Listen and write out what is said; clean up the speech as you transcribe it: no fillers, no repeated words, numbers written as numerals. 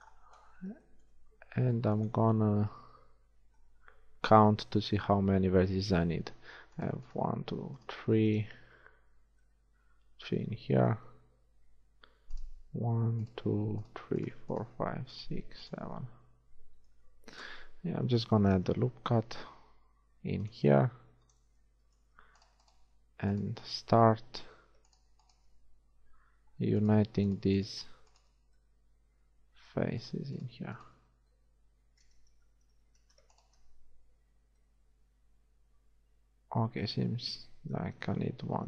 and I'm gonna count to see how many vertices I need. I have 1, 2, 3 in here. 1, 2, 3, 4, 5, 6, 7. Yeah, I'm just gonna add the loop cut in here and start uniting these faces in here. Okay, seems like I need 1,